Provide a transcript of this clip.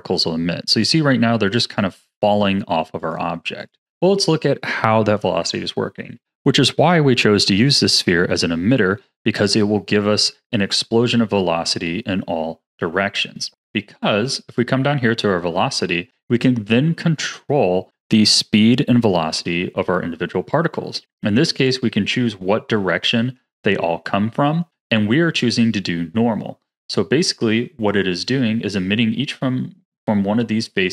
particles will emit. So you see right now, they're just kind of falling off of our object. Well, let's look at how that velocity is working, which is why we chose to use this sphere as an emitter, because it will give us an explosion of velocity in all directions. Because if we come down here to our velocity, we can then control the speed and velocity of our individual particles. In this case, we can choose what direction they all come from, and we are choosing to do normal. So basically what it is doing is emitting each from one of these faces